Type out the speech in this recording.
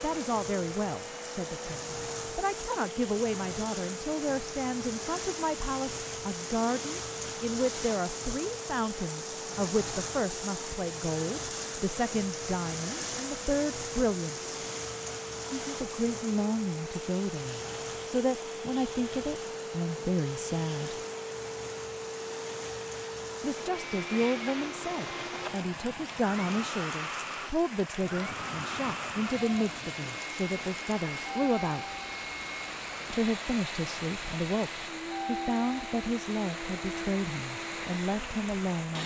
"That is all very well," said the King, "but I cannot give away my daughter until there stands in front of my palace a garden in which there are 3 fountains, of which the first must play gold, the second diamonds, and the third brilliants. I have a great longing to go there, so that when I think of it I am very sad." It was just as the old woman said, and he took his gun on his shoulder, pulled the trigger, and shot into the midst of them, so that their feathers flew about. Arthur had finished his sleep and awoke. He found that his love had betrayed him, and left him alone on